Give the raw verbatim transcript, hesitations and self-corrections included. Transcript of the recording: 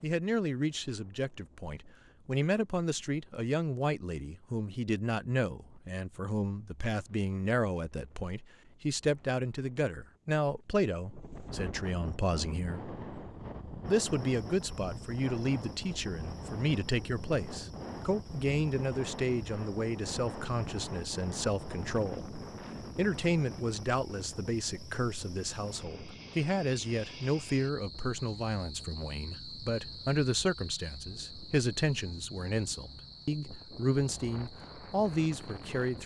He had nearly reached his objective point when he met upon the street a young white lady whom he did not know, and for whom, the path being narrow at that point, he stepped out into the gutter. "Now, Plato," said Tryon, pausing here, "this would be a good spot for you to leave the teacher and for me to take your place." Cope gained another stage on the way to self-consciousness and self-control. Entertainment was doubtless the basic curse of this household. He had as yet no fear of personal violence from Wayne, but under the circumstances, his attentions were an insult. Rubinstein, all these were carried